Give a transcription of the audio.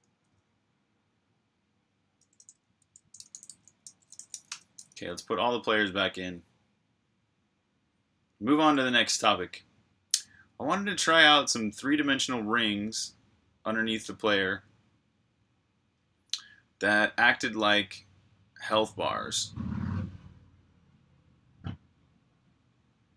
Okay, let's put all the players back in. Move on to the next topic. I wanted to try out some three-dimensional rings underneath the player that acted like health bars.